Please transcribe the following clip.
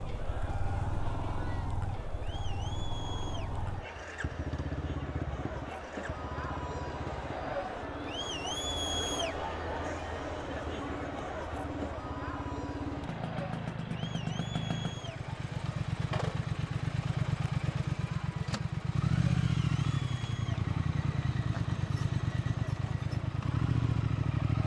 (no speech)